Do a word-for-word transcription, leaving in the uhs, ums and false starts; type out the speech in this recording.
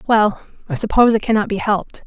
Well, I suppose it cannot be helped.